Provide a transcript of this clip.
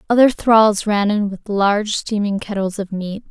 Other thralls ran in with large steaming kettles of meat.